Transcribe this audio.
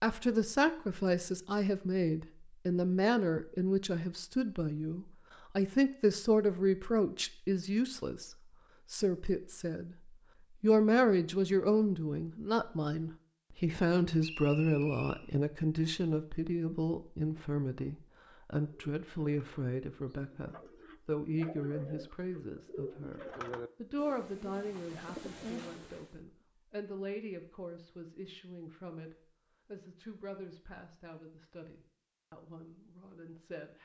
After the sacrifices I have made, and the manner in which I have stood by you, I think this sort of reproach is useless," Sir Pitt said. "Your marriage was your own doing, not mine." He found his brother-in-law in a condition of pitiable infirmity, and dreadfully afraid of Rebecca, though eager in his praises of her. The door of the dining room happened to be left open, and the lady, of course, was issuing from it as the two brothers passed out of the study. One, Rawdon said,